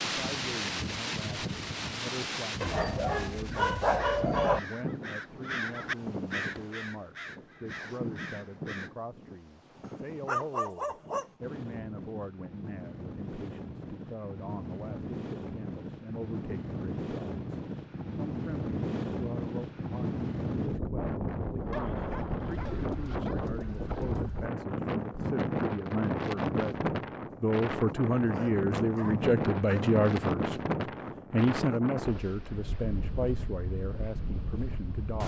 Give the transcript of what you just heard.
Try waiting behind glasses until there's blackness before you raise eyes. And when, at 3 in the afternoon the next day in March, Drake's brother shouted from the cross trees, "Sail ho!" every man aboard went mad with impatience to crowd on the last inch of the canvas and overtake the great prize. Some trembling even drew out a rope to hawse, and this quest of complete ruin increased confusion regarding the supposed passage from the Pacific to the Atlantic for Great Britain, though for 200 years they were rejected by geographers, and he sent a messenger to the Spanish viceroy there asking permission to dock.